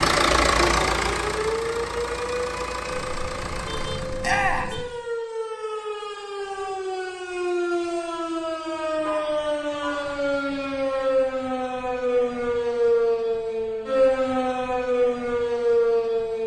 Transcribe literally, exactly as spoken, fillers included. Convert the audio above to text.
(no speech)